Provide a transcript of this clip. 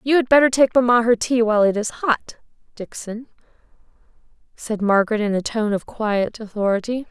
"You had better take Mamma her tea while it is hot, Dixon," said Margaret in a tone of quiet authority.